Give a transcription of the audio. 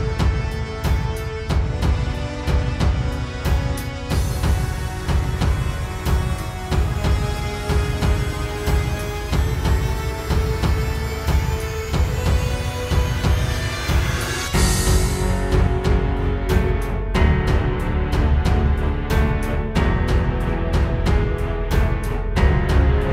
(no speech)